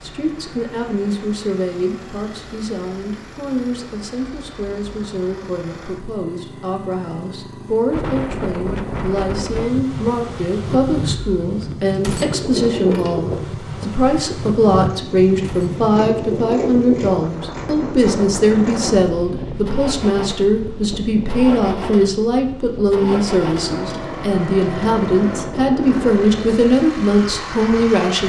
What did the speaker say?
Streets and avenues were surveyed, parks designed, corners of central squares reserved for the proposed Opera House, Board of Trade, Lyceum, Market, public schools, and exposition hall. The price of lots ranged from $5 to $500. All business there to be settled, the postmaster was to be paid off for his light but lonely services, and the inhabitants had to be furnished with another month's homely ration.